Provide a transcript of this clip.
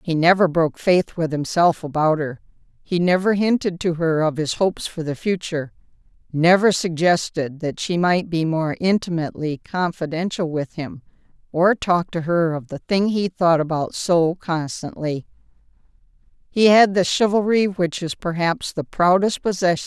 He never broke faith with himself about her. He never hinted to her of his hopes for the future, never suggested that she might be more intimately confidential with him, or talk to her of the thing he thought about so constantly. He had the chivalry which is perhaps the proudest possession